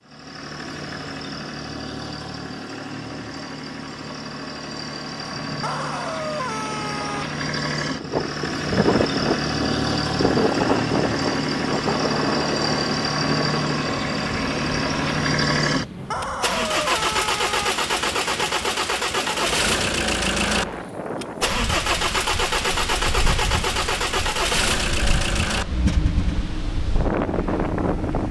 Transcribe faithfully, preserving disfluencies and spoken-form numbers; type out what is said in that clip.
(no speech)